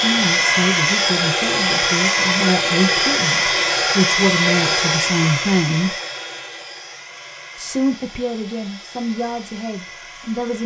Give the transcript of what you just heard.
You might say that he couldn't tell the truth about a kitten, which would amount to the same thing. Soon appeared again, some yards ahead, and there was